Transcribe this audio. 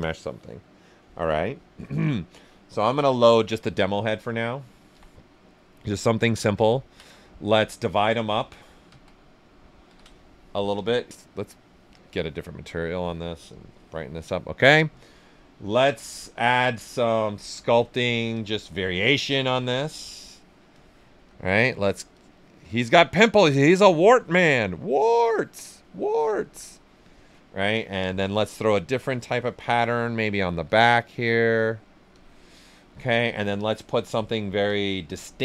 mesh something. All right. So I'm going to load just a demo head for now. Just something simple. Let's divide them up a little bit. Let's get a different material on this and brighten this up. Okay. Let's add some sculpting, just variation on this. All right. Let's. He's got pimples. He's a wart man. Warts. Warts. Right. And then let's throw a different type of pattern, maybe on the back here. Okay. And then let's put something very distinct.